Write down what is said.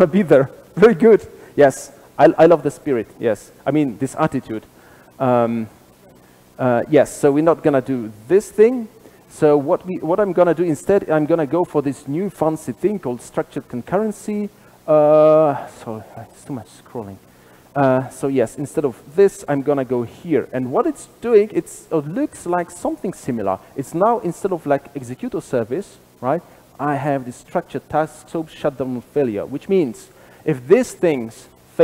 but be there. Very good. Yes, I love the spirit. Yes, I mean this attitude. Yes, so we're not gonna do this thing. So what I'm gonna do instead, I'm gonna go for this new fancy thing called structured concurrency. Sorry, it's too much scrolling. So yes, instead of this, I'm gonna go here. And what it's doing, it looks like something similar. It's now, instead of like executor service, right? I have this structured task scope shutdown failure, which means if these things